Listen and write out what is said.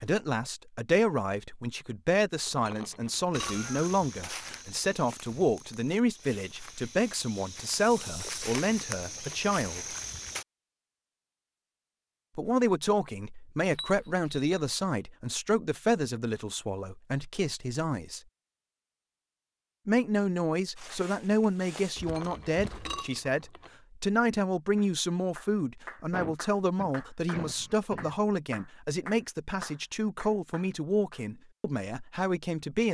And at last a day arrived when she could bear the silence and solitude no longer, and set off to walk to the nearest village to beg someone to sell her or lend her a child. But while they were talking, Maia crept round to the other side and stroked the feathers of the little swallow and kissed his eyes. "Make no noise, so that no one may guess you are not dead," she said. "Tonight I will bring you some more food, and I will tell the mole that he must stuff up the hole again, as it makes the passage too cold for me to walk in." Maia how he came to be